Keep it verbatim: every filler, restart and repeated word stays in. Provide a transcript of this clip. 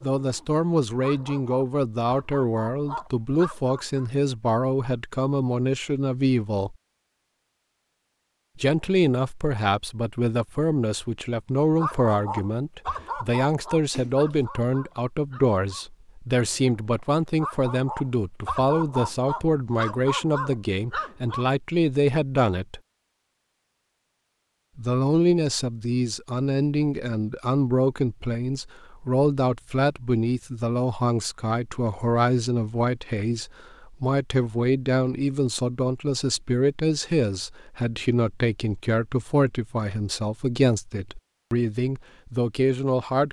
Though the storm was raging over the outer world, to Blue Fox in his burrow had come a monition of evil. Gently enough perhaps, but with a firmness which left no room for argument, the youngsters had all been turned out of doors. There seemed but one thing for them to do, to follow the southward migration of the game, and lightly they had done it. The loneliness of these unending and unbroken plains rolled out flat beneath the low-hung sky to a horizon of white haze, might have weighed down even so dauntless a spirit as his, had he not taken care to fortify himself against it, breathing, though occasional hard